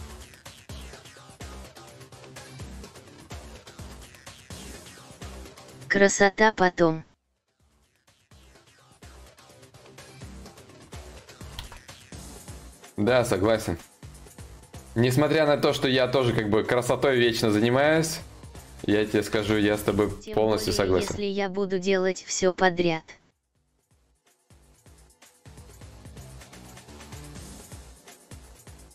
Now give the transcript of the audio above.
Красота потом. Да, согласен. Несмотря на то, что я тоже как бы красотой вечно занимаюсь, я тебе скажу, я с тобой полностью согласен. Если я буду делать все подряд.